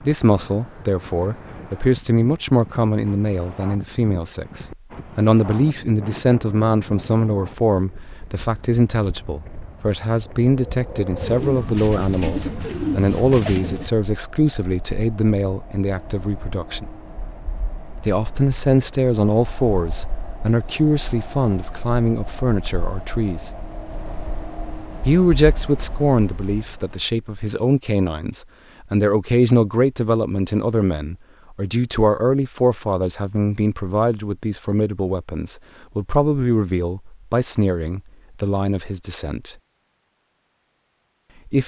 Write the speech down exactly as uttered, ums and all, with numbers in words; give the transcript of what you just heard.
This muscle, therefore, appears to me much more common in the male than in the female sex. And on the belief in the descent of man from some lower form, the fact is intelligible, for it has been detected in several of the lower animals, and in all of these it serves exclusively to aid the male in the act of reproduction. They often ascend stairs on all fours, and are curiously fond of climbing up furniture or trees. He who rejects with scorn the belief that the shape of his own canines, and their occasional great development in other men, are due to our early forefathers having been provided with these formidable weapons, will probably reveal, by sneering, the line of his descent. If